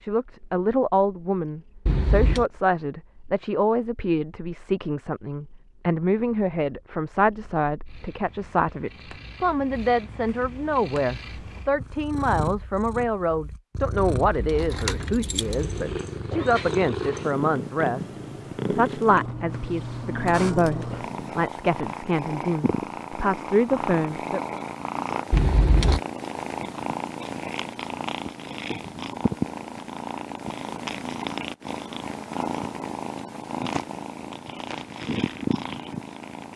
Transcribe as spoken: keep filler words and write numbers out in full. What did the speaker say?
She looked a little old woman, so short-sighted that she always appeared to be seeking something, and moving her head from side to side to catch a sight of it. "Plumb in the dead center of nowhere, thirteen miles from a railroad. Don't know what it is or who she is, but she's up against it for a month's rest." Such light as pierced the crowding boughs, light scattered scant and dim, passed through the fern that